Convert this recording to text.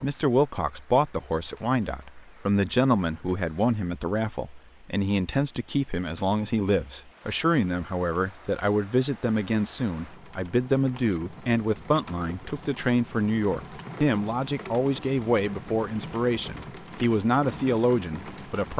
Mr. Wilcox bought the horse at Wyandotte from the gentleman who had won him at the raffle, and he intends to keep him as long as he lives. Assuring them, however, that I would visit them again soon, I bid them adieu, and with Buntline took the train for New York. Him, logic always gave way before inspiration. He was not a theologian, but a